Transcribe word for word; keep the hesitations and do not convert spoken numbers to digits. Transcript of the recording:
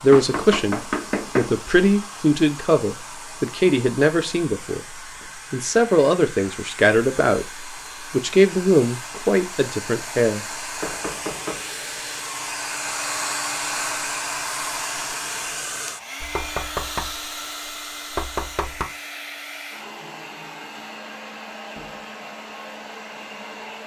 There was a cushion with a pretty fluted cover that Katy had never seen before, and several other things were scattered about, which gave the room quite a different air.